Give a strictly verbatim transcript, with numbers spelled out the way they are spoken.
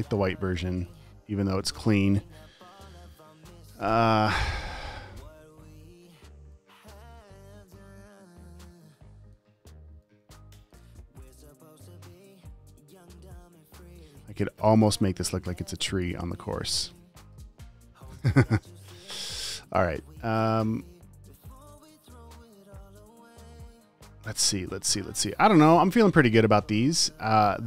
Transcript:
the white version, even though it's clean. Uh, I could almost make this look like it's a tree on the course. All right. Um, let's see. Let's see. Let's see. I don't know. I'm feeling pretty good about these. Uh,